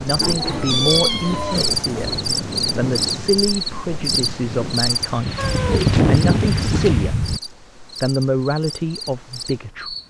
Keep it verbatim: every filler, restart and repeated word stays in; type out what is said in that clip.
Nothing could be more insincere than the silly prejudices of mankind, and nothing sillier than the morality of bigotry.